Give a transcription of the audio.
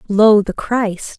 Lo, the Christ,